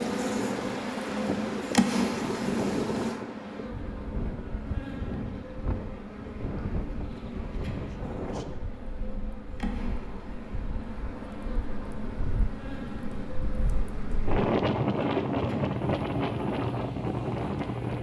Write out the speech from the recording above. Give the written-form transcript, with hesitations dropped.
(no speech)